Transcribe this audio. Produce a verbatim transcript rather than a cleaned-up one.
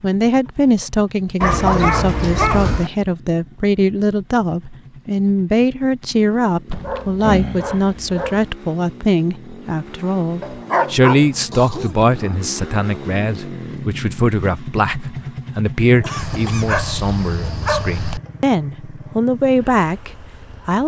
When they had finished talking, King Solomon softly stroked the head of the pretty little dove, and bade her cheer up, for life was not so dreadful a thing after all. Shirley stalked about in his satanic red, which would photograph black, and appear even more sombre on the screen. Then, on the way back, I'll